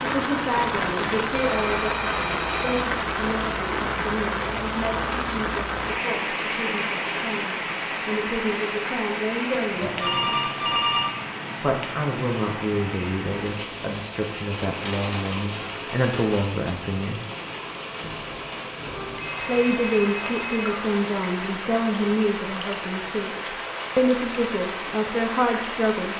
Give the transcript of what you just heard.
But I will not really read a description of that long morning and of the longer afternoon. Lady Devine slipped through her son's arms and fell on her knees at her husband's feet. And Mrs. Vickers, after a hard struggle,